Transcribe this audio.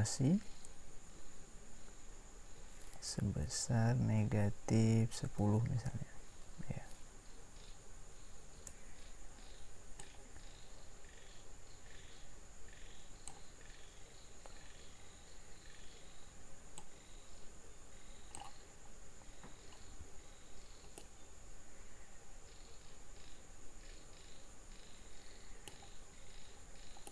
sebesar negatif 10 misalnya ya.